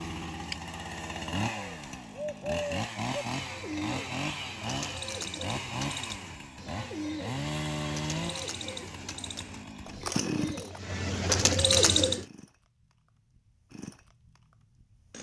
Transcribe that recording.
(no speech)